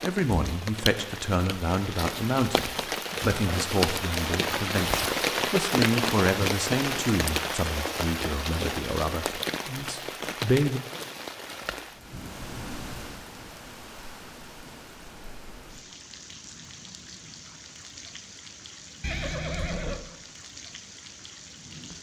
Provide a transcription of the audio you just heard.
Every morning he fetched a turner round about the mountain, letting his horse ramble at a venture, whistling forever the same tune, some meter of melody or other. Babe.